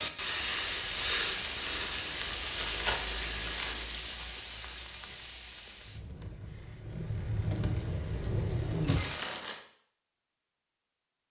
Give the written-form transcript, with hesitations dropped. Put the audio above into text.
(no speech)